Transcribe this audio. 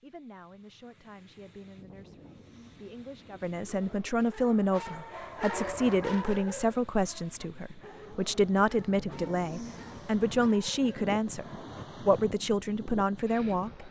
Even now, in the short time she had been in the nursery, the English governess and Matrona Philimonovna had succeeded in putting several questions to her, which did not admit of delay, and which only she could answer. What were the children to put on for their walk?